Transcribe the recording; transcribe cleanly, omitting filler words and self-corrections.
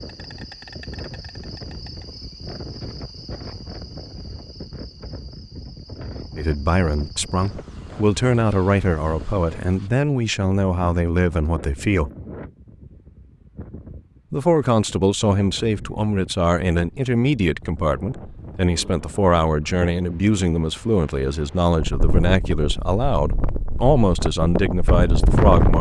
Did Byron sprung? We'll turn out a writer or a poet, and then we shall know how they live and what they feel. The 4 constables saw him safe to Amritsar in an intermediate compartment, and he spent the 4-hour journey in abusing them as fluently as his knowledge of the vernaculars allowed, almost as undignified as the frog